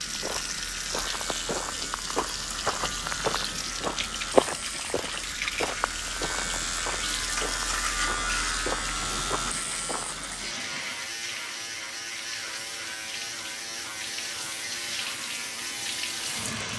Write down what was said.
(no speech)